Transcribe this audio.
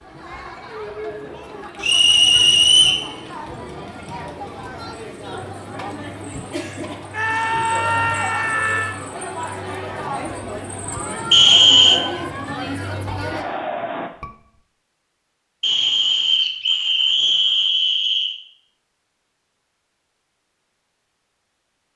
(no speech)